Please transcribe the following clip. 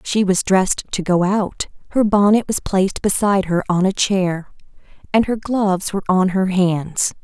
She was dressed to go out. Her bonnet was placed beside her on a chair, and her gloves were on her hands.